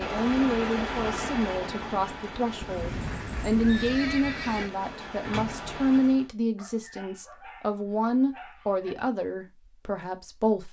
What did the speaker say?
only waited for a signal to cross the threshold and engage in a combat that must terminate the existence of one or the other, perhaps both.